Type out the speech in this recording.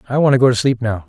I want to go to sleep now.